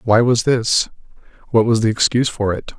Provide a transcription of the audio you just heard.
Why was this? What was the excuse for it?